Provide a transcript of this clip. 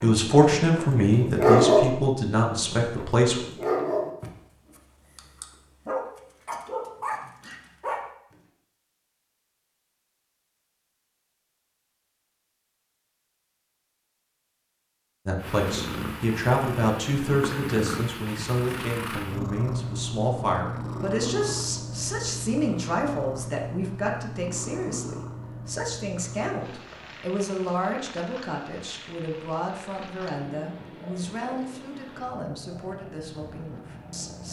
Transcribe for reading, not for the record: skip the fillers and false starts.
It was fortunate for me that these people did not inspect the place. He had traveled about 2/3 of the distance when he suddenly came from the remains of a small fire. But it's just such seeming trifles that we've got to take seriously. Such things count. It was a large double cottage with a broad front veranda whose round fluted columns supported the sloping roof.